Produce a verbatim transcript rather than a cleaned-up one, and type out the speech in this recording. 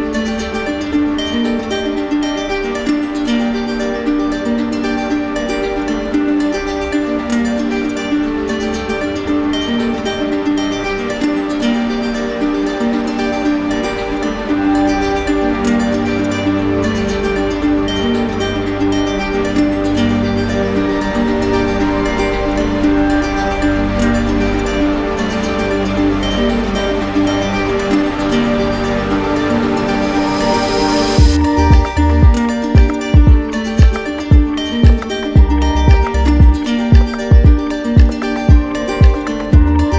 (no speech)